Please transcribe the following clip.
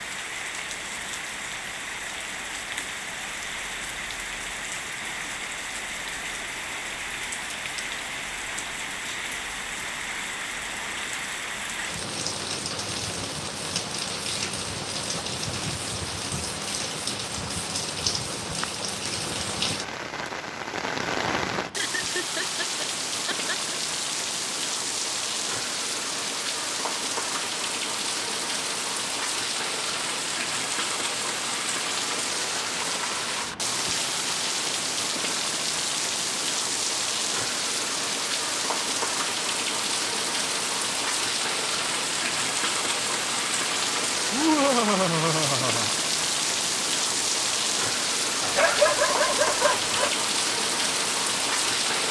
(no speech)